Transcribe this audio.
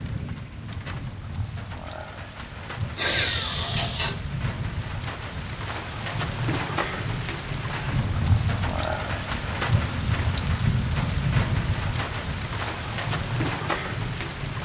(no speech)